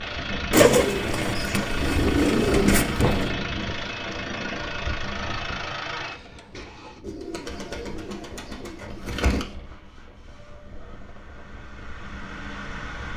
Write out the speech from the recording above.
(no speech)